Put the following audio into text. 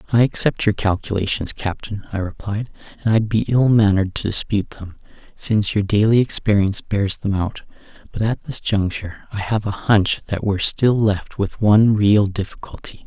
"I accept your calculations, Captain," I replied, "and I'd be ill-mannered to dispute them, since your daily experience bears them out. But at this juncture, I have a hunch that we're still left with one real difficulty.